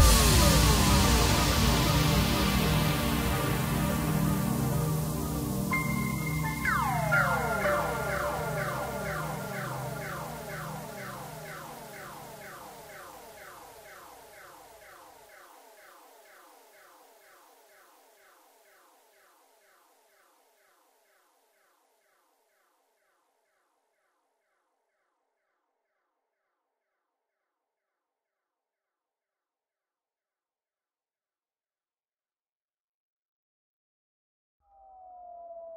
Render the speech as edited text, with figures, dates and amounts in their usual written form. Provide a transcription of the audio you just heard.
(no speech)